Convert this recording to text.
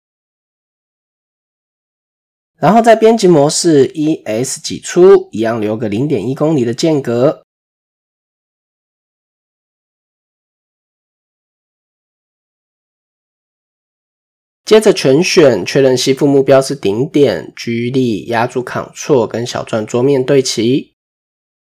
然后在编辑模式 ES 挤出，一样留个 0.1 公里的间隔。接着全选，确认吸附目标是顶点，居力压住 Ctrl 跟小篆桌面对齐。